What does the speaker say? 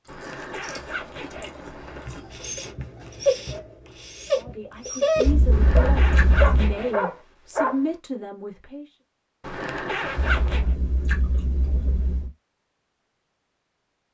I could easily go. Nay, submit to them with patience.